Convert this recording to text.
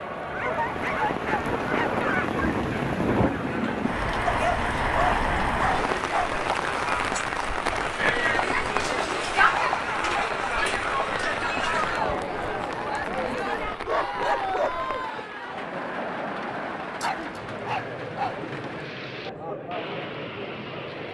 (no speech)